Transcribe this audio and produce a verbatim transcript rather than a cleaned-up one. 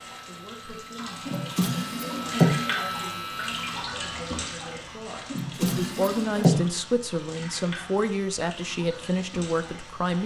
It was organized in Switzerland some four years after she had finished her work at the Crime